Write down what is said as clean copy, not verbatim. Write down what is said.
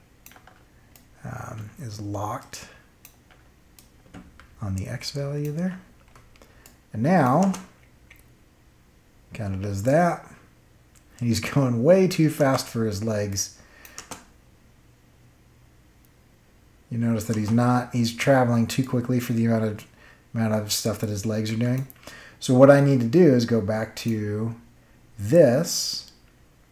is locked on the X value there. And now, kind of does that. And he's going way too fast for his legs. You notice that he's traveling too quickly for the amount of stuff that his legs are doing. So what I need to do is go back to this